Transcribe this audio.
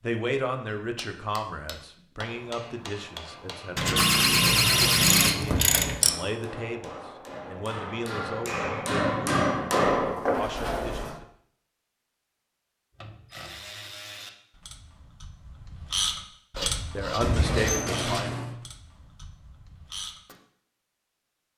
They wait on their richer comrades, bringing up the dishes, etc., and lay the tables. And when the meal is over, wash up dishes. They're unmistakable life.